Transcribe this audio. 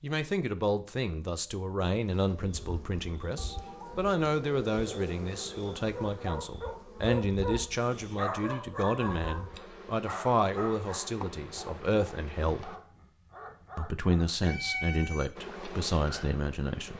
You may think it a bold thing thus to arraign an unprincipled printing press, but I know there are those reading this who will take my counsel, and in the discharge of my duty to God and man, I defy all the hostilities of earth and hell between the sense and intellect, besides the imagination.